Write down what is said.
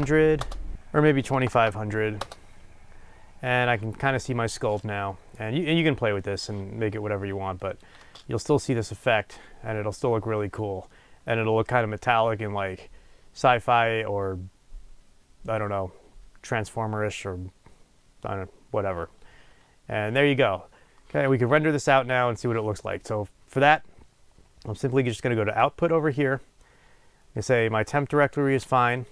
2,500 or maybe 2,500. And I can kind of see my sculpt now. And you can play with this and make it whatever you want, but you'll still see this effect and it'll still look really cool. And it'll look kind of metallic and like sci-fi or, I don't know, Transformer-ish or I don't know, whatever. And there you go. Okay, we can render this out now and see what it looks like. So for that, I'm simply just going to go to output over here and say my temp directory is fine.